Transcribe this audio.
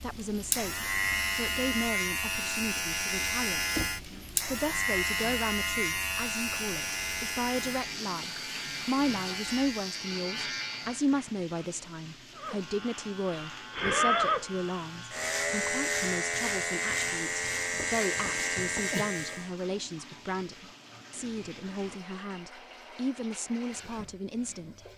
That was a mistake, for it gave Mary an opportunity to retaliate. The best way to go around the truth, as you call it, is by a direct lie. My lie was no worse than yours. As you must know by this time, Her Dignity Royal was subject to alarms, and quite her most troublesome attributes, very apt to receive damage in her relations with Brandon, succeeded in holding her hand, even the smallest part of an instant,